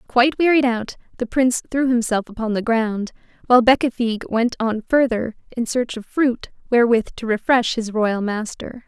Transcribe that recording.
Quite wearied out, the prince threw himself upon the ground, while Bécafigue went on further in search of fruit wherewith to refresh his royal master.